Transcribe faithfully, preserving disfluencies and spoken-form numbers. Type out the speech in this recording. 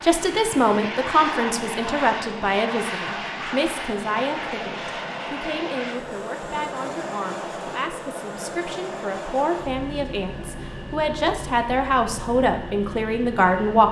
Just at this moment, the conference was interrupted by a visitor, Miss Keziah Cricket, who came in with her work bag on her arm to ask a subscription for a poor family of ants who had just had their house hoed up in clearing the garden wall.